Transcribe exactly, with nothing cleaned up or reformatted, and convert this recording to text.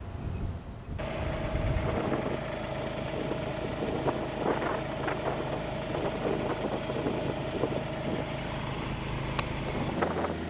(no speech)